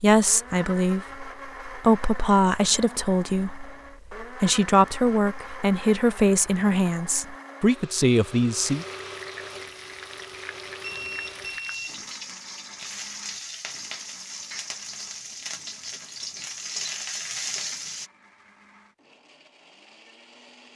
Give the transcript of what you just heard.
Yes, I believe. Oh, Papa, I should have told you. And she dropped her work and hid her face in her hands. We could say of these seeds.